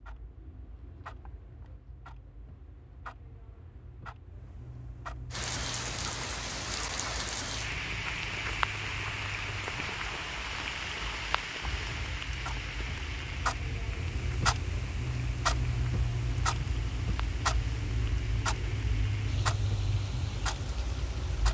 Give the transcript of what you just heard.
(no speech)